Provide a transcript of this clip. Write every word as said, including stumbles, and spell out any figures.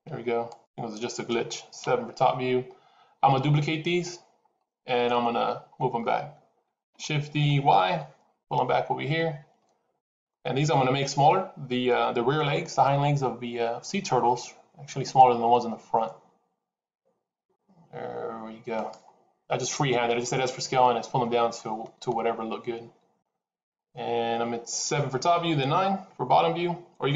There we go. It was just a glitch. Seven for top view. I'm gonna duplicate these and I'm gonna move them back. Shift D Y, pull them back over here. And these I'm gonna make smaller. The uh, the rear legs, the hind legs of the uh, sea turtles, actually smaller than the ones in the front. There we go. I just freehanded. I just said as for scale and I just pull them down to to whatever look good. And I'm at seven for top view, then nine for bottom view. Or you